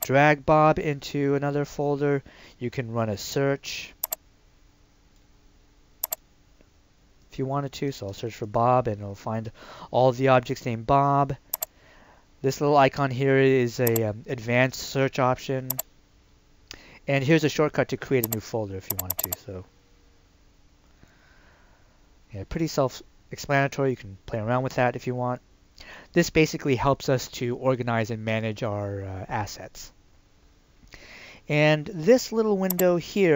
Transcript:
drag Bob into another folder. You can run a search if you wanted to. So I'll search for Bob and it'll find all the objects named Bob. This little icon here is a advanced search option. And here's a shortcut to create a new folder if you wanted to. So yeah, pretty self-explanatory. You can play around with that if you want. This basically helps us to organize and manage our assets. And this little window here